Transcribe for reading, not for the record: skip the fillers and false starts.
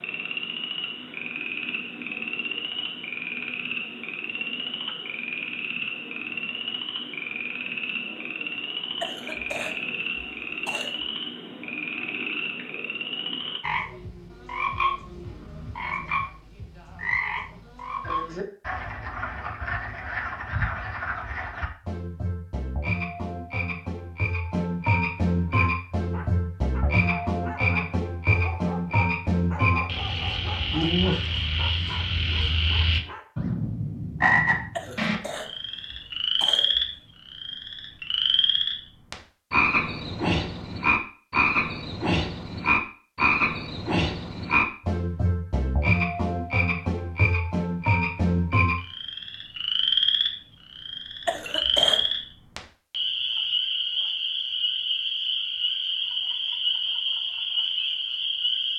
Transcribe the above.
(no speech)